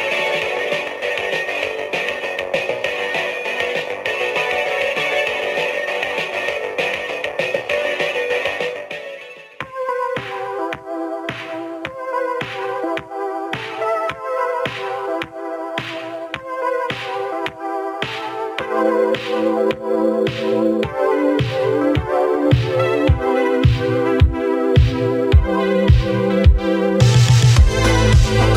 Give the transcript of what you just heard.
(no speech)